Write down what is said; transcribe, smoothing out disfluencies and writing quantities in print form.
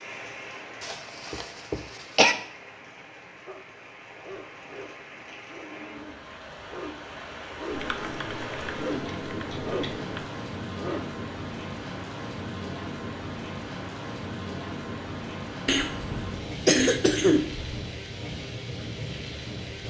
(no speech)